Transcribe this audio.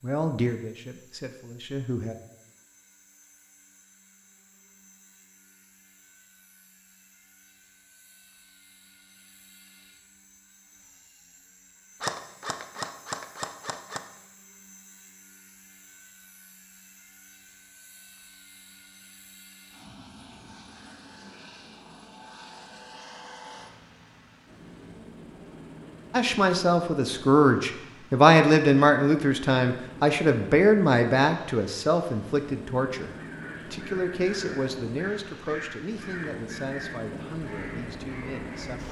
"Well, dear Bishop," said Felicia, who had... "Hush myself with a scourge. If I had lived in Martin Luther's time, I should have bared my back to a self-inflicted torture. In a particular case, it was the nearest approach to anything that would satisfy the hunger of these two men suffering.